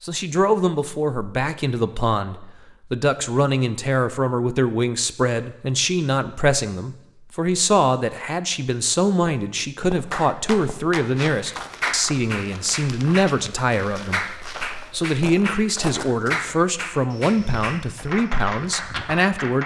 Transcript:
So she drove them before her back into the pond, the ducks running in terror from her with their wings spread, and she not pressing them, for he saw that had she been so minded she could have caught 2 or 3 of the nearest, exceedingly, and seemed never to tire of them. So that he increased his order first from 1 pound to 3 pounds, and afterward